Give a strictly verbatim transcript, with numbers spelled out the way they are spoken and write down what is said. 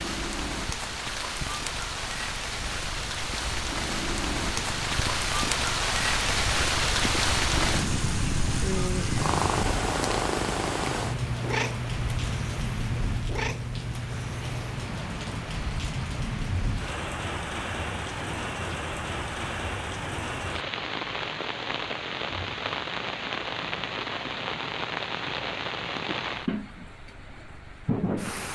(no speech)